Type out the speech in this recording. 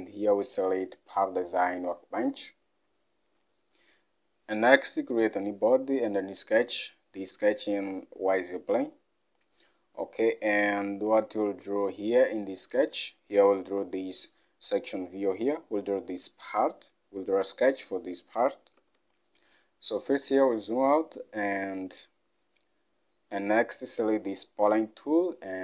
Here we select Power Design Workbench. And next, create a new body and a new sketch. The sketch in YZ plane. Okay, and what you'll draw here in this sketch, here we'll draw this section view here. We'll draw this part. We'll draw a sketch for this part. So first here we'll zoom out and next select this polyline tool and